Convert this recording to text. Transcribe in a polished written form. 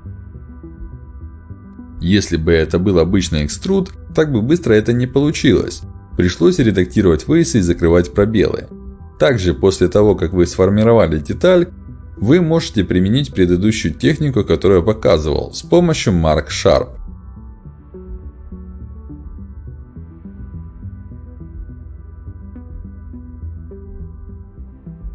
Если бы это был обычный экструд, так бы быстро это не получилось. Пришлось редактировать фейсы и закрывать пробелы. Также, после того, как вы сформировали деталь, вы можете применить предыдущую технику, которую я показывал, с помощью Mark Sharp.